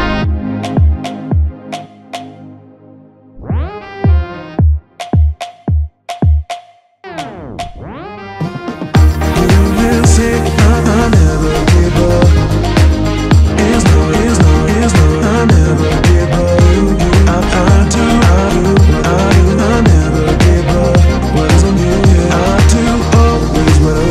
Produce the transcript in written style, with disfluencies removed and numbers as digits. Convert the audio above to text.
(no speech)